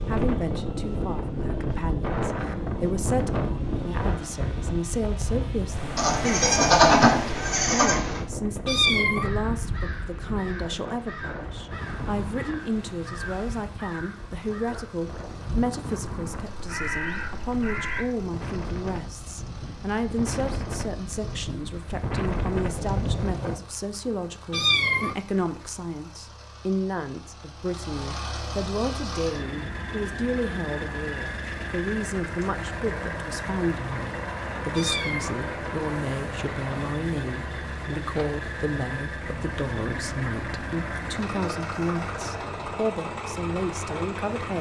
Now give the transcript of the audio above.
Having ventured too far from their companions, they were set upon by their adversaries and assailed so fiercely that since this may be the last book of the kind I shall ever publish, I have written into it as well as I can the heretical, metaphysical skepticism upon which all my thinking rests, and I have inserted certain sections reflecting upon the established methods of sociological and economic science. In Nantes of Brittany, there dwelt a dame who was dearly held of all, for reason of the much good that was found in her. For this reason, your lay should bear my name, and be called the Lay of the Dolorous Night. 2,000 points, hauberks and laced and uncovered heads.